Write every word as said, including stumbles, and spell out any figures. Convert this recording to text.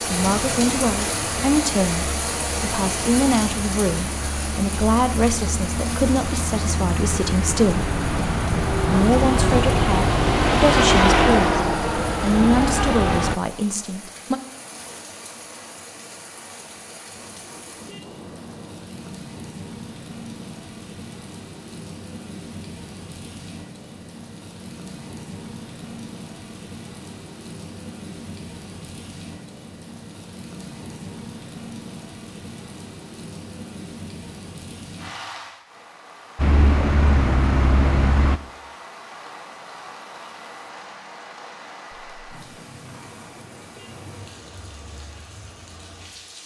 Margaret went away and returned, and passed in and out of the room in a glad restlessness that could not be satisfied with sitting still. The more once Frederick had, the better she was pleased, and he understood all this by instinct.